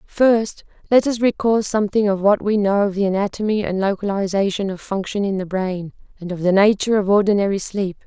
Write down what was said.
First, let us recall something of what we know of the anatomy and localization of function in the brain, and of the nature of ordinary sleep.